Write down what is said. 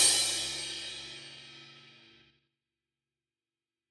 (no speech)